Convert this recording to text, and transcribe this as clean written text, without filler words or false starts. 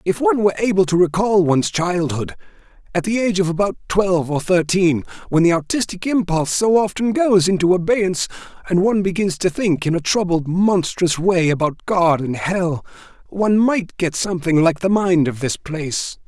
If one were able to recall one's childhood, at the age of about 12 or 13, when the artistic impulse so often goes into abeyance and one begins to think in a troubled, monstrous way about God and hell, one might get something like the mind of this place.